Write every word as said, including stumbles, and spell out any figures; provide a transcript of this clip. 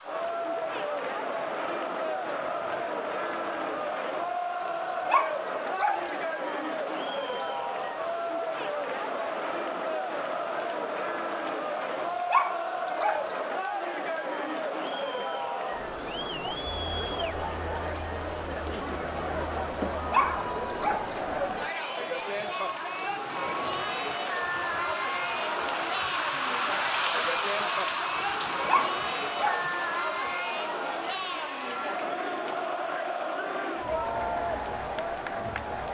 (no speech)